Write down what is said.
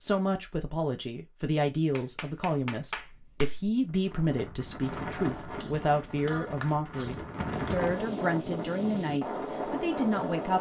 So much, with apology, for the ideals of the colyumist. If he be permitted to speak the truth without fear of mockery. Purred or grunted during the night, but they did not wake up